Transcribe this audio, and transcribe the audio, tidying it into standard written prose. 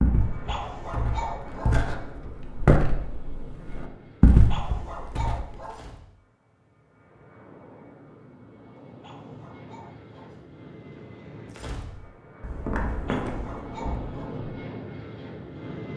(no speech)